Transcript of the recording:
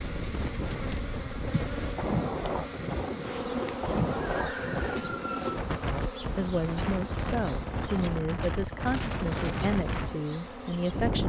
So, as well as most so, human is that this consciousness is annexed to, and the affection